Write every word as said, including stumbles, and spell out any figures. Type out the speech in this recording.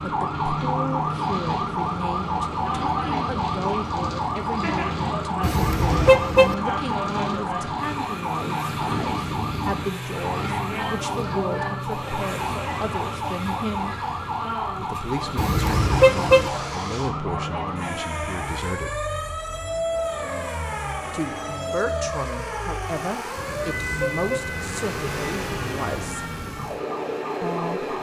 But the poor curate remained talking a dull word every now and then to Mother Bird, and looking on with tantalized eyes at the joys which the world had prepared for others than him. The policeman was running the lower portion of the mansion appeared deserted. To Bertram, however, it most certainly was. Uh,